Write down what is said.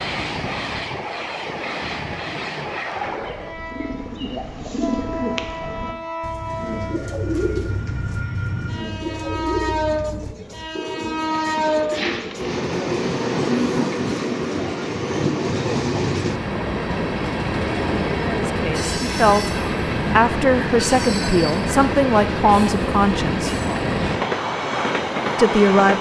Felt, after her second appeal, something like qualms of conscience. At the arrival